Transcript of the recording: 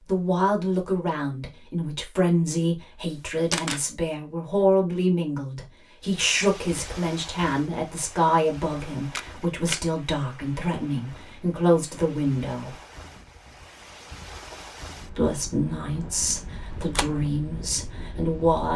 The wild look around, in which frenzy, hatred, and despair were horribly mingled. He shook his clenched hand at the sky above him, which was still dark and threatening, and closed the window. Blessed nights, the dreams, and why